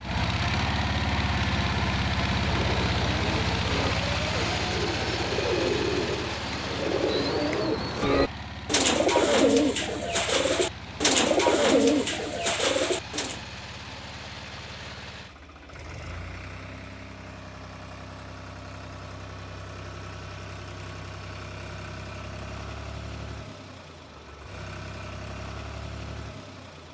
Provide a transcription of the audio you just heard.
(no speech)